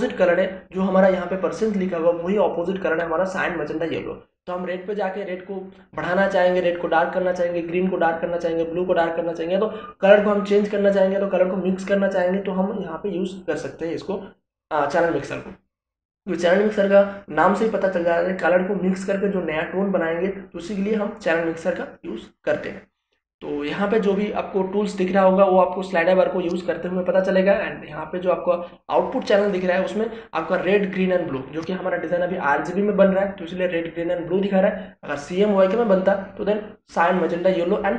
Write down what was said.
Opposite colour है, जो हमारा यहाँ पे % लिखा हुआ वही ऑपोजिट कलर है हमारा साइन मैजेंटा येलो। तो हम रेड पे जाके रेड को बढ़ाना चाहेंगे, रेड को डार्क करना चाहेंगे, ग्रीन को डार्क करना चाहेंगे, ब्लू को डार्क करना चाहेंगे, तो कलर को हम चेंज करना चाहेंगे, तो कलर को मिक्स करना चाहेंगे, तो हम यहाँ पे यूज़ कर सकते हैं इसको चैनल मिक्सर को। तो चैनल मिक्सर का नाम से ही पता चल जा रहा है, कलर को मिक्स करके जो नया टोन बनाएंगे, तो उसी के लिए हम चैनल मिक्सर का यूज़ करते हैं। तो यहाँ पे जो भी आपको टूल्स दिख रहा होगा वो आपको स्लाइडर बार को यूज़ करते हुए पता चलेगा। एंड यहाँ पे जो आपको आउटपुट चैनल दिख रहा है उसमें आपका रेड, ग्रीन एंड ब्लू, जो कि हमारा डिज़ाइन अभी RGB में बन रहा है, तो इसलिए रेड, ग्रीन एंड ब्लू दिखा रहा है। अगर CMYK में बनता तो then sign magenta yellow and